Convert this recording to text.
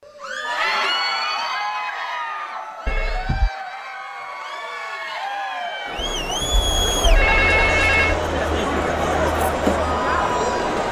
(no speech)